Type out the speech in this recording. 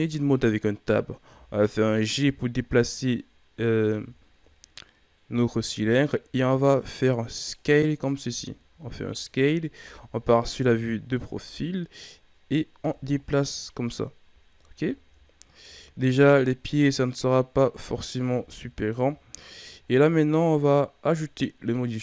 Edit Mode avec un tab. On va faire un G pour déplacer notre cylindre et on va faire un scale comme ceci. On fait un scale, on part sur la vue de profil et on déplace comme ça. Ok. Déjà les pieds ça ne sera pas forcément super grand. Et là maintenant on va ajouter le modifier